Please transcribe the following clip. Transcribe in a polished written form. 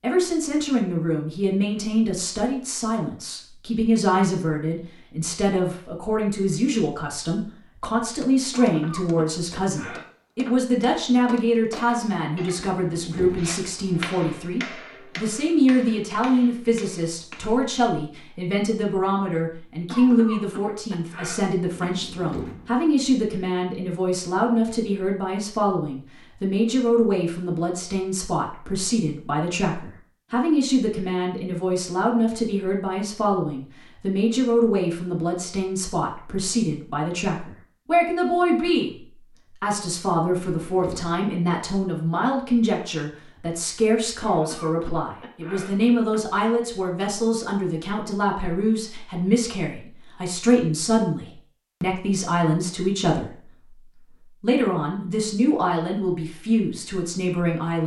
Ever since entering the room, he had maintained a studied silence, keeping his eyes averted, instead of, according to his usual custom, constantly straying towards his cousin. It was the Dutch navigator Tasman who discovered this group in 1643, the same year the Italian physicist Torricelli invented the barometer and King Louis XIV ascended the French throne. Having issued the command in a voice loud enough to be heard by his following, the major rode away from the blood-stained spot, preceded by the tracker. Having issued the command in a voice loud enough to be heard by his following, the major rode away from the blood-stained spot, preceded by the tracker. "Where can the boy be?" asked his father for the 4th time in that tone of mild conjecture that scarce calls for reply. It was the name of those islets where vessels under the Count de la Pérouse had miscarried. I straightened suddenly. Connect these islands to each other. Later on, this new island will be fused to its neighboring island.